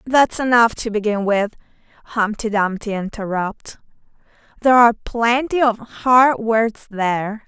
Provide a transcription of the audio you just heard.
That's enough to begin with, Humpty Dumpty interrupted. There are plenty of hard words there.